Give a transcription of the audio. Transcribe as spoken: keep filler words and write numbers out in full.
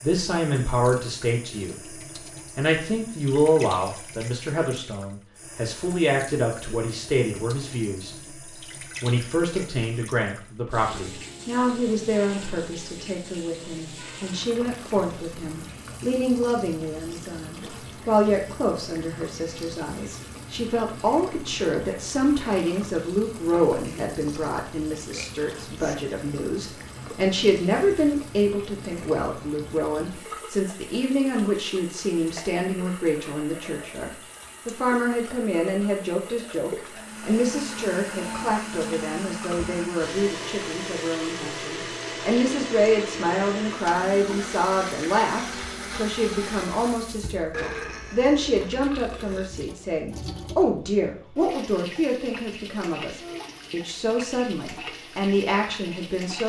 This I am empowered to state to you, and I think you will allow that Mister Heatherstone has fully acted up to what he stated were his views when he first obtained a grant of the property. Now he was there on purpose to take her with him, and she went forth with him, leaning lovingly on his arm, while yet close under her sister's eyes. She felt all but sure that some tidings of Luke Rowan had been brought in Missus Sturt's budget of news, and she had never been able to think well of Luke Rowan since the evening on which she had seen him standing with Rachel in the churchyard. The farmer had come in and had joked his joke, and Missus Sturt had clacked over them as though they were a brood of chickens of her own hatching. And Missus Ray had smiled and cried and sobbed and laughed till she had become almost hysterical. Then she had jumped up from her seat, saying, "Oh dear, what will Dorothea think has become of us?" Each so suddenly, and the action had been so